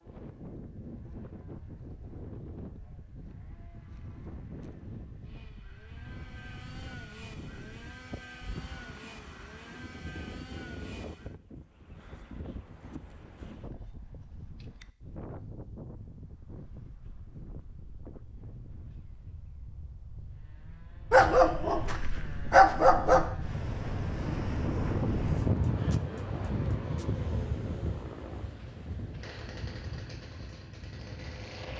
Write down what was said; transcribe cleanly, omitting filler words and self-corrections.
(no speech)